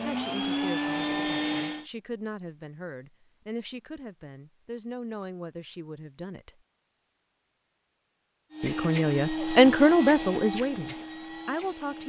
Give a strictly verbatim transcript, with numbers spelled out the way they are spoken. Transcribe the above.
Had she interfered for his protection, she could not have been heard, and if she could have been, there's no knowing whether she would have done it. Cornelia, and Colonel Bethel is waiting. I will talk to